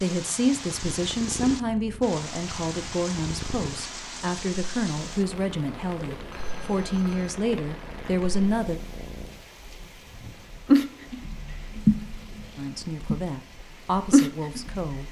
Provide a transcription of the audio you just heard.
They had seized this position some time before and called it Gorham's Post, after the colonel whose regiment held it. 14 years later, there was another near Quebec, opposite Wolfe's Cove.